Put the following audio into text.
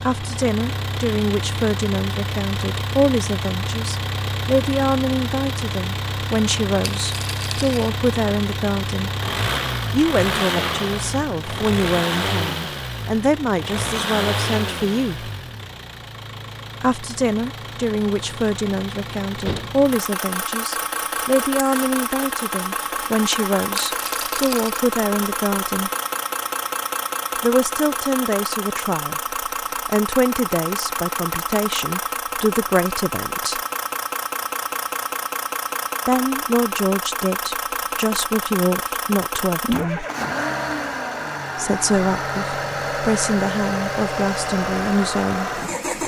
After dinner, during which Ferdinand recounted all his adventures, Lady Armine invited them, when she rose, to walk with her in the garden. "You went to a lecture yourself when you were in town, and they might just as well have sent for you." After dinner, during which Ferdinand recounted all his adventures, Lady Armine invited them, when she rose, to walk with her in the garden. There were still 10 days to the trial, and 20 days, by computation, to the great event. Then Lord George did just what he ought not to have done, said Sir Ratcliffe, pressing the hand of Glastonbury in his own.